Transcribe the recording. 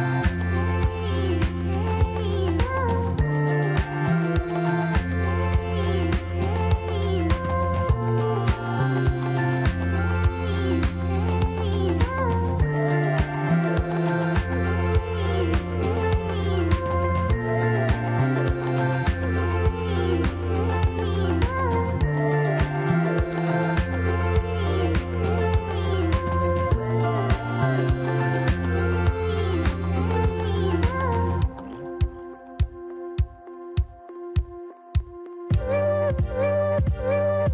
(no speech)